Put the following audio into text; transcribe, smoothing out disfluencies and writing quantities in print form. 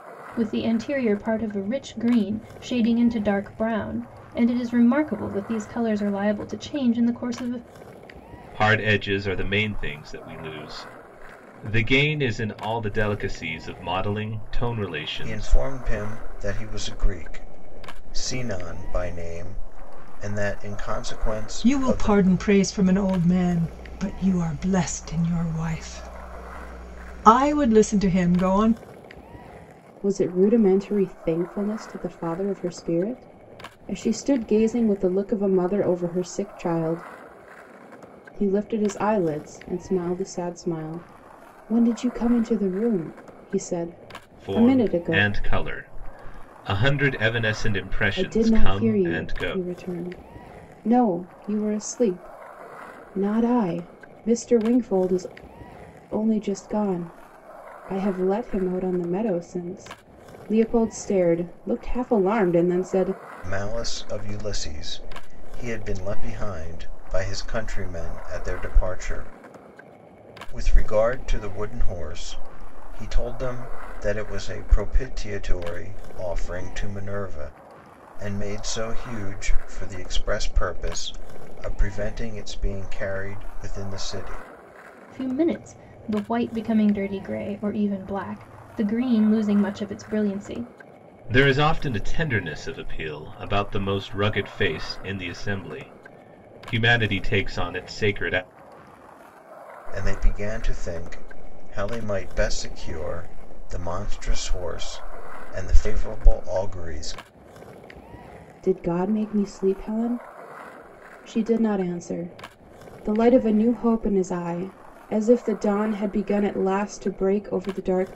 with the anterior part of a rich green shading into dark brown, and it is remarkable that these colors are liable to change in the course of a... Hard edges are the main things that we lose. The gain is in all the delicacies of modeling, tone relations. He informed him that he was a Greek, Sinon by name, and that in consequence... You will pardon praise from an old man, but you are blessed in your wife. I would listen to him. Go on. Was it rudimentary thankfulness to the Father of her spirit? As she stood gazing with the look of a mother over her sick child, he lifted his eyelids and smiled a sad smile. When did you come into the room? He said. Form, a minute ago. And color. 100 evanescent impressions come and go. I did not hear you, he returned. No, you were asleep. Not I. Mr. Wingfold is only just gone. I have let him out on the meadow since. Leopold stared, looked half alarmed, and then said, Malice of Ulysses. He had been left behind by his countrymen at their departure. With regard to the wooden horse, he told them that it was a propitiatory offering to Minerva, and made so huge for the express purpose of preventing its being carried within the city. A few minutes, the white becoming dirty gray, or even black, the green losing much of its brilliancy. There is often a tenderness of appeal about the most rugged face in the assembly. Humanity takes on its sacred and they began to think how they might best secure the monstrous horse and the favorable auguries. Did God make me sleep, Helen? She did not answer. The light of a new hope in his eye, as if the dawn had begun at last to break over the dark